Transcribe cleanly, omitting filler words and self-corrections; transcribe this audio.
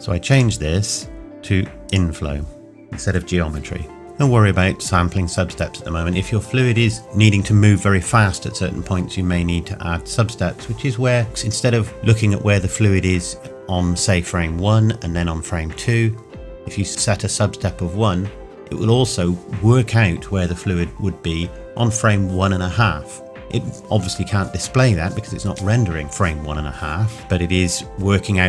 So I change this to inflow instead of geometry. Don't worry about sampling substeps at the moment. If your fluid is needing to move very fast at certain points, you may need to add substeps, which is where, instead of looking at where the fluid is on, say, frame 1 and then on frame 2, if you set a substep of 1, it will also work out where the fluid would be on frame 1.5. It obviously can't display that because it's not rendering frame 1.5, but it is working out